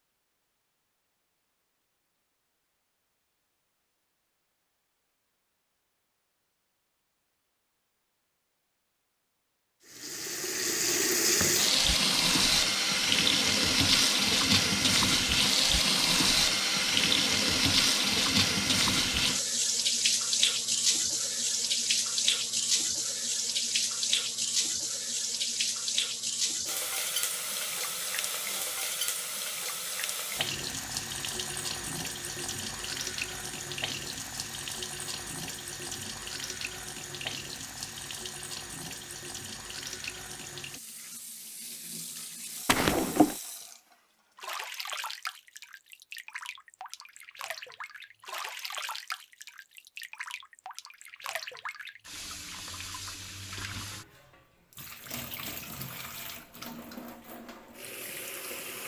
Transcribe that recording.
(no speech)